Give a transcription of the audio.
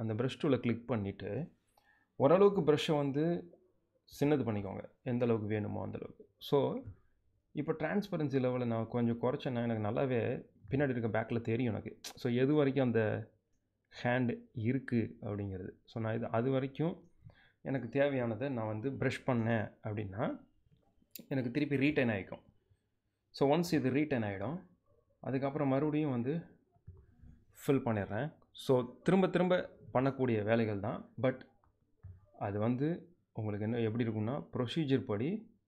அந்த ப்ரஷ் டூலை கிளிக் பண்ணிவிட்டு ஓரளவுக்கு ப்ரஷ்ஷை வந்து சின்னது பண்ணிக்கோங்க, எந்த அளவுக்கு வேணுமோ அந்தளவுக்கு. ஸோ இப்போ டிரான்ஸ்பரன்சி லெவலை நான் கொஞ்சம் குறைச்சேன்னா எனக்கு நல்லாவே பின்னாடி இருக்க பேக்கில் தெரியும் எனக்கு. ஸோ எது வரைக்கும் அந்த ஹேண்டு இருக்குது அப்படிங்கிறது. ஸோ நான் அது வரைக்கும் எனக்கு தேவையானதை நான் வந்து ப்ரஷ் பண்ணேன் அப்படின்னா எனக்கு திருப்பி ரீட்டைன் ஆகிக்கும். ஸோ ஒன்ஸ் இது ரீட்டைன் ஆகிடும், அதுக்கப்புறம் மறுபடியும் வந்து ஃபில் பண்ணிடுறேன். ஸோ திரும்ப திரும்ப பண்ணக்கூடிய வேலைகள் தான். பட் அது வந்து உங்களுக்கு என்ன எப்படி இருக்குன்னா ப்ரொசீஜர் படி